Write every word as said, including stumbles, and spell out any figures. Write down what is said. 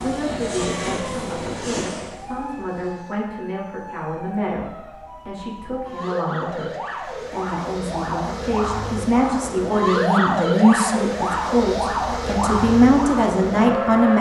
Tom's mother went to milk her cow in the meadow, and she took him along with her. When the ocean got fished, His Majesty ordered him a new suit of clothes, and to be mounted as a knight on a